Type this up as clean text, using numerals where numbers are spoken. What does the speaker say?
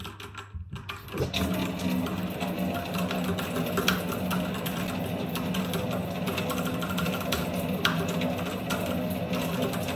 (no speech)